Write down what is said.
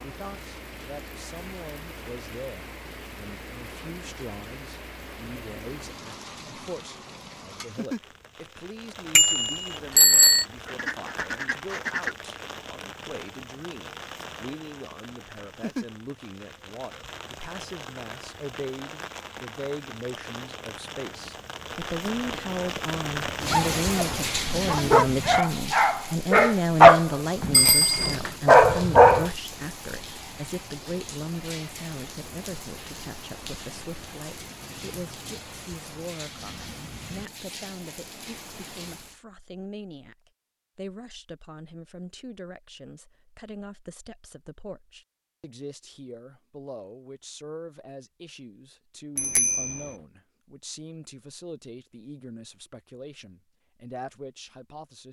We thought that someone was there, and in a few strides, he was at the foot of the hillock. It pleased me to leave them alone before the fire and to go out on the quay to dream. Leaning on the parapet and looking at the water, the passive mass obeyed the vague motions of space. But the wind howled on, and the rain kept pouring down the chimney, and every now and then the lightning burst out, and the thunder rushed after it, as if the great lumbering sound had never hoped to catch up with the swift light. It was Gypsy's war cry, and at the sound of it, Jukes became a frothing maniac. They rushed upon him from 2 directions, cutting off the steps of the porch. Exist here below, which serve as issues to the unknown, which seem to facilitate the eagerness of speculation, and at which hypothesis